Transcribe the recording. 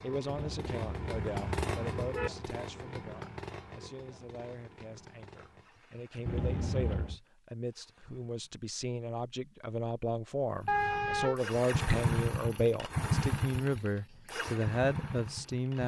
It was on this account, no doubt, that a boat was detached from the gun as soon as the latter had cast anchor, and it came with 8 sailors, amidst whom was to be seen an object of an oblong form, a sort of large pannier or bale, sticking river to the head of steam